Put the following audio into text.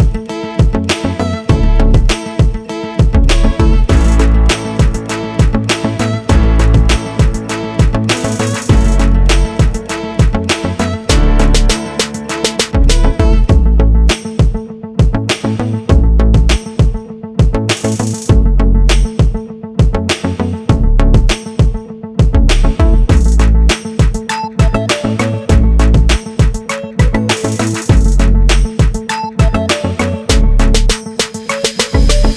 (no speech)